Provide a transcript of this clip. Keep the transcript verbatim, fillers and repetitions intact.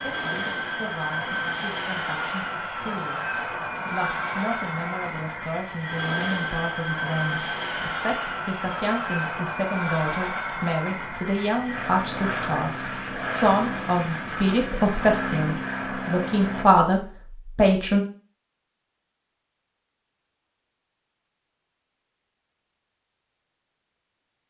The client survived his transactions two weeks, but nothing memorable occurs in the remaining part of his reign, except his affiancing his second daughter, Mary, to the young Archduke Charles, son of Philip of Castile, the King's father, patron